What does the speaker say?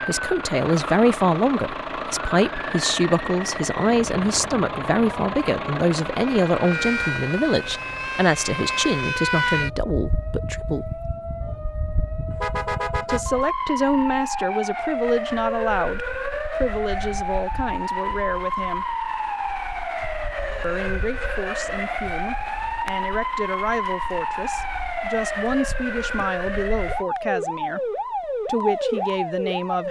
His coat-tail is very far longer, his pipe, his shoe buckles, his eyes and his stomach very far bigger than those of any other old gentleman in the village, and as to his chin, it is not only double, but triple. To select his own master was a privilege not allowed. Privileges of all kinds were rare with him. In great force and fume, and erected a rival fortress, just 1 Swedish mile below Fort Casimir, to which he gave the name of